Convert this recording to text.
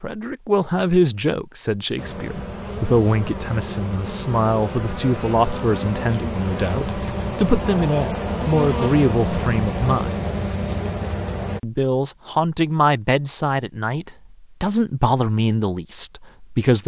"Frederick will have his joke," said Shakespeare, with a wink at Tennyson and a smile for the two philosophers intended, no doubt, to put them in a more agreeable frame of mind. "Bills haunting my bedside at night doesn't bother me in the least, because